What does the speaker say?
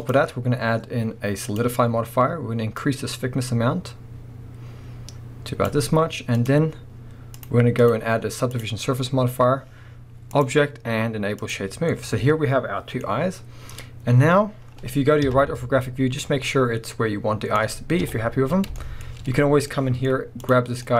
For that, we're going to add in a solidify modifier. We're going to increase this thickness amount to about this much, and then we're going to go and add a subdivision surface modifier, object, and enable shade smooth. So here we have our two eyes. And now, if you go to your right orthographic view, just make sure it's where you want the eyes to be if you're happy with them. You can always come in here, grab this guy